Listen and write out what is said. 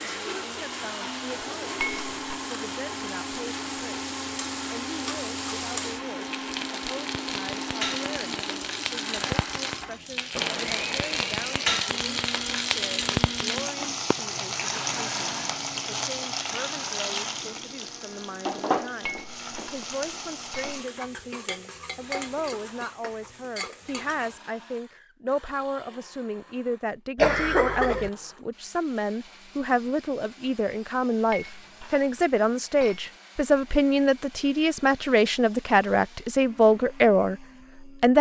He stepped down to apologize for the debt to not pay for Prince, and he wished, without reward, the host had popularity. His nabisco expressions would have carried down to Dean posterity glorious treatises of patience, the same fervent glow which they produced from the mind of the time. His voice when strained is unpleasing, and when low is not always heard. He has, I think, no power of assuming either that dignity or elegance which some men, who have little of either in common life, can exhibit on the stage. Is of opinion that the tedious maturation of the cataract is a vulgar error, and